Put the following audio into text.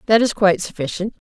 That is quite sufficient.